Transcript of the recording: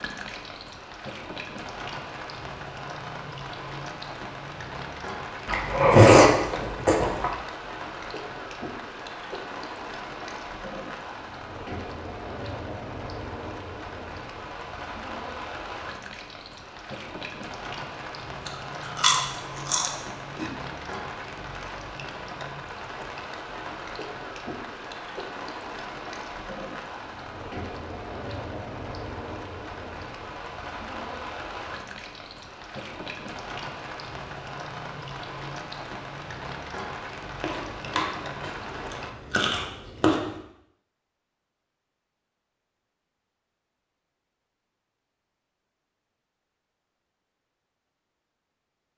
(no speech)